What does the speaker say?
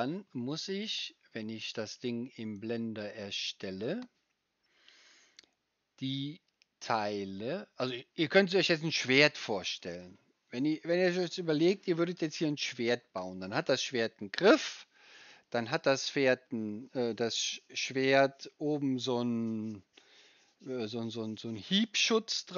Dann muss ich, wenn ich das Ding im Blender erstelle, die Teile, also ihr könnt euch jetzt ein Schwert vorstellen. Wenn ihr euch jetzt überlegt, ihr würdet jetzt hier ein Schwert bauen, dann hat das Schwert einen Griff, dann hat das Schwert oben so einen Hiebschutz drauf.